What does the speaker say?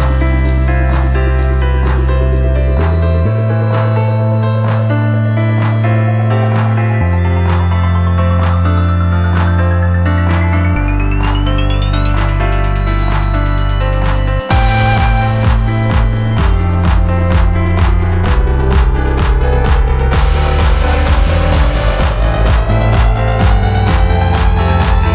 (no speech)